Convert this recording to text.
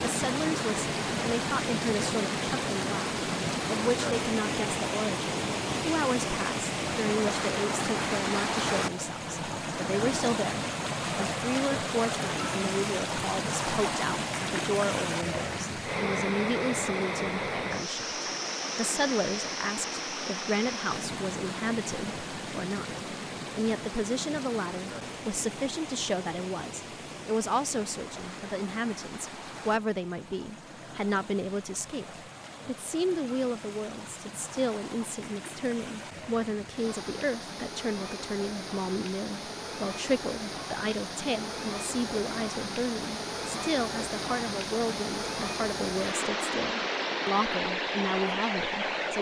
The settlers listened, and they thought they heard a sort of chuckling laugh, of which they could not guess the origin. 2 hours passed, during which the apes took care not to show themselves, but they were still there. And 3 or 4 times the reward call was poked out at the door or windows, and was immediately saluted and gunshot. The settlers asked if Granite House was inhabited or not, and yet the position of the latter was sufficient to show that it was. It was also certain that the inhabitants, whoever they might be, had not been able to escape. It seemed the wheel of the world stood still an instant in its turning, more than the canes of the earth that turned with the turning of Malmy Mill, while trickled the idle tail and the sea blue eyes were burning, still as the heart of a whirlwind, the heart of the world stood still. Locker, and now we have it, said